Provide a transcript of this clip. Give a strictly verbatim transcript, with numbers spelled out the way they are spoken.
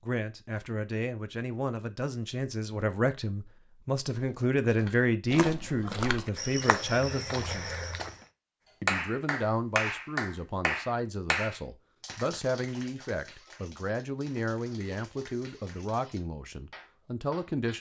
Grant, after a day in which any one of a dozen chances would have wrecked him, must have concluded that in very deed and truth he was the favorite child of fortune. He'd be driven down by screws upon the sides of the vessel, thus having the effect of gradually narrowing the amplitude of the rocking motion until a condition